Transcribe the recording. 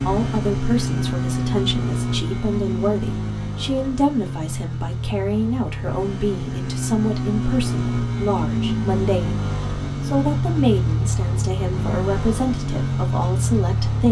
all other persons from his attention as cheap and unworthy, she indemnifies him by carrying out her own being into somewhat impersonal, large, mundane, so that the maiden stands to him for a representative of all select things